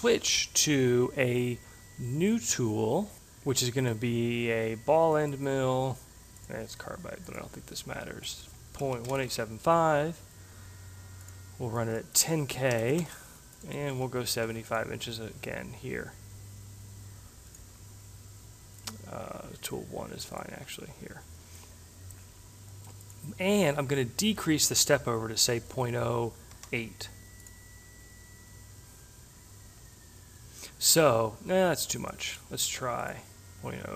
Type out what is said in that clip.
switch to a new tool, which is going to be a ball end mill. It's carbide, but I don't think this matters. 0.1875. We'll run it at 10K, and we'll go 75 inches again here. Tool 1 is fine actually here. And I'm going to decrease the step over to say 0.08. So, that's too much. Let's try 0.0.